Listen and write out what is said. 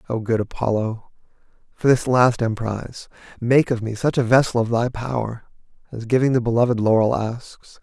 O good Apollo, for this last emprise, make of me such a vessel of thy power, as giving the beloved laurel asks,